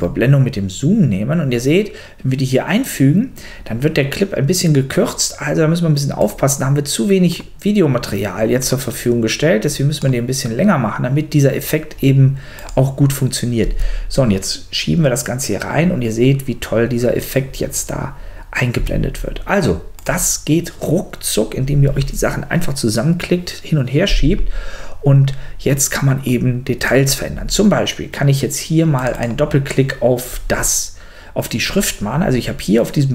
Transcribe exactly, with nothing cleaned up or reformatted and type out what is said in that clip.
Überblendung mit dem Zoom nehmen. Und ihr seht, wenn wir die hier einfügen, dann wird der Clip ein bisschen gekürzt. Also da müssen wir ein bisschen aufpassen. Da haben wir zu wenig Videomaterial jetzt zur Verfügung gestellt. Deswegen müssen wir den ein bisschen länger machen, damit dieser Effekt eben auch gut funktioniert. So, und jetzt schieben wir das Ganze hier rein und ihr seht, wie toll dieser Effekt jetzt da eingeblendet wird. Also, das geht ruckzuck, indem ihr euch die Sachen einfach zusammenklickt, hin und her schiebt. Und jetzt kann man eben Details verändern. Zum Beispiel kann ich jetzt hier mal einen Doppelklick auf das, auf die Schrift machen. Also ich habe hier auf diesem